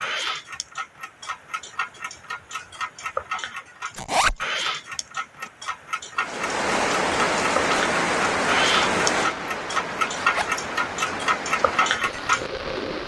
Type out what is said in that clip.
(no speech)